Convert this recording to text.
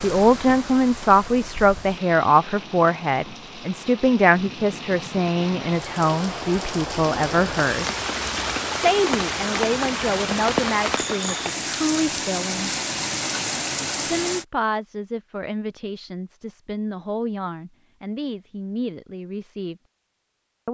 The old gentleman softly stroked the hair off her forehead, and stooping down he kissed her, saying in a tone few people ever heard, "Sadie," and away went Joe with no dramatic scream, which was truly thrilling. Simmons paused as if for invitations to spin the whole yarn, and these he immediately received.